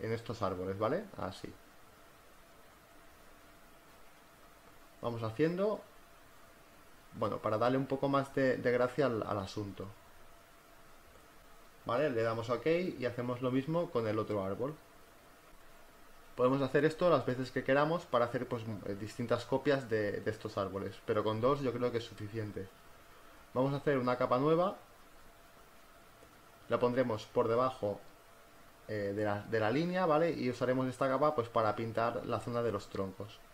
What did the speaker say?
en estos árboles, ¿vale? Así. Vamos haciendo, bueno, para darle un poco más de gracia al asunto. ¿Vale? Le damos OK y hacemos lo mismo con el otro árbol. Podemos hacer esto las veces que queramos para hacer pues distintas copias de estos árboles, pero con 2 yo creo que es suficiente. Vamos a hacer una capa nueva, la pondremos por debajo de la línea, ¿vale? Y usaremos esta capa pues para pintar la zona de los troncos.